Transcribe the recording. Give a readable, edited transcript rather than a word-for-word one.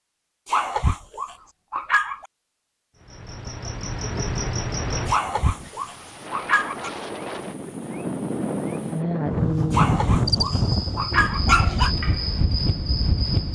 (no speech)